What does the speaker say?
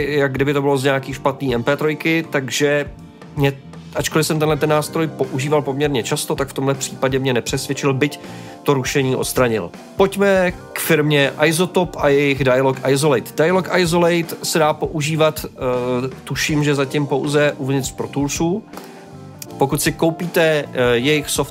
jak kdyby to bylo z nějaký špatný MP3, takže ačkoliv jsem ten nástroj používal poměrně často, tak v tomhle případě mě nepřesvědčil, byť to rušení odstranil. Pojďme k firmě Izotop a jejich Dialog Isolate. Dialog Isolate se dá používat, tuším, že zatím pouze uvnitř Pro Toolsu. Pokud si koupíte jejich software